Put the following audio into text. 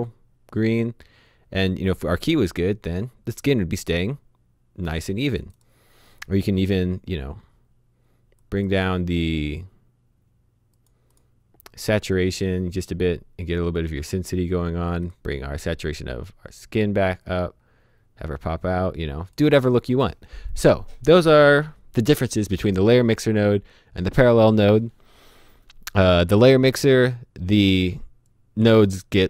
green. And, you know, if our key was good, then the skin would be staying nice and even. Or you can even, you know, bring down the saturation just a bit and get a little bit of your intensity going on. Bring our saturation of our skin back up. Have her pop out, you know, do whatever look you want. So those are the differences between the layer mixer node and the parallel node. The layer mixer, the nodes get